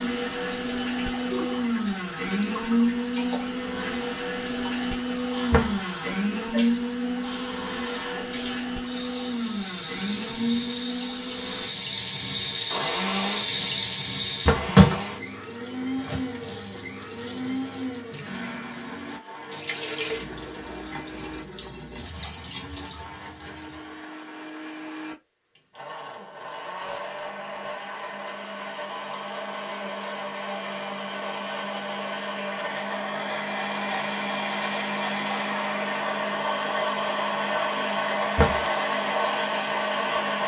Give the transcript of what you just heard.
(no speech)